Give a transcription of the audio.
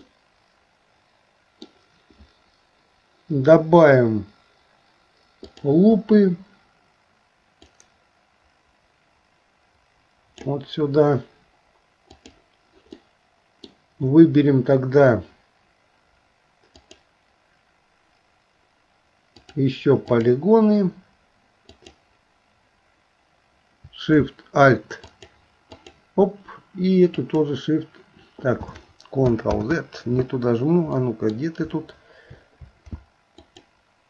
Добавим лупы вот сюда. Выберем тогда еще полигоны. Shift-Alt. Оп. И эту тоже Shift. Так, Ctrl-Z. Не туда жму. А ну-ка, где ты тут?